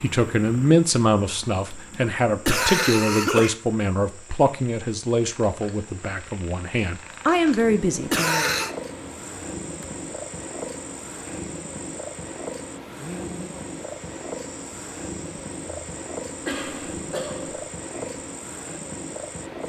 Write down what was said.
He took an immense amount of snuff and had a particularly graceful manner of plucking at his lace ruffle with the back of one hand. I am very busy.